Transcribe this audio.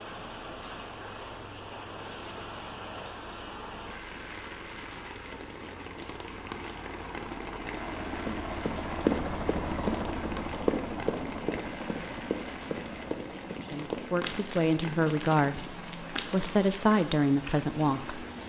Worked his way into her regard, was set aside during the present walk,